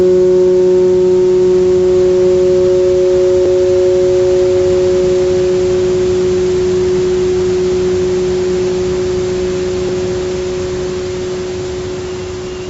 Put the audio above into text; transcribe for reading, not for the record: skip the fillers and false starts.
(no speech)